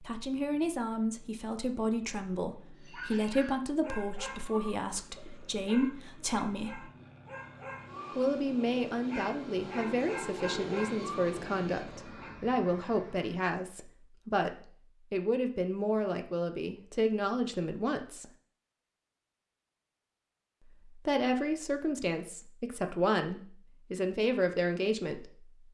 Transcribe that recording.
Catching her in his arms, he felt her body tremble. He led her back to the porch before he asked, "Jane, tell me." Willoughby may undoubtedly have very sufficient reasons for his conduct, and I will hope that he has. But it would have been more like Willoughby to acknowledge them at once. That every circumstance, except one, is in favor of their engagement.